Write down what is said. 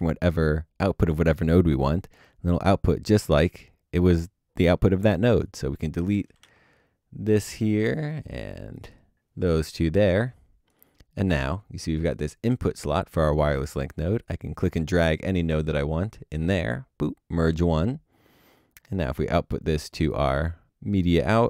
from whatever output of whatever node we want. And it'll output just like it was the output of that node. So we can delete this here and those two there. And now you see we've got this input slot for our wireless link node. I can click and drag any node that I want in there. Boop, merge one. And now if we output this to our media out,